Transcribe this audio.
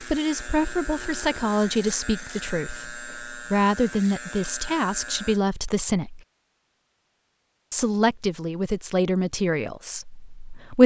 But it is preferable for psychology to speak the truth, rather than that this task should be left to the cynic, selectively with its later materials.